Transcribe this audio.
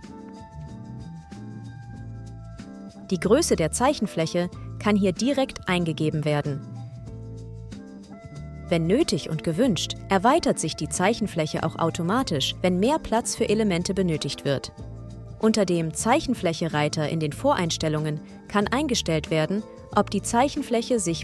Die Größe der Zeichenfläche kann hier direkt eingegeben werden. Wenn nötig und gewünscht, erweitert sich die Zeichenfläche auch automatisch, wenn mehr Platz für Elemente benötigt wird. Unter dem Zeichenfläche-Reiter in den Voreinstellungen kann eingestellt werden, ob die Zeichenfläche sich